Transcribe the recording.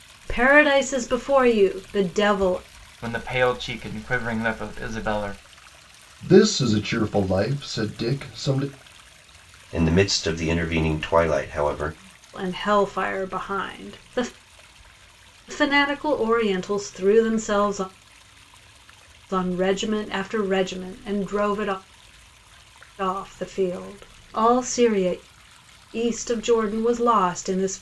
Paradise is before you, the devil. When the pale cheek and quivering lip of Isabella. This is a cheerful life, said Dick. In the midst of the intervening twilight, however, and hellfire behind, the fanatical Orientals threw themselves on regiment after regiment and drove it off the field. All Syria east of Jordan was lost in this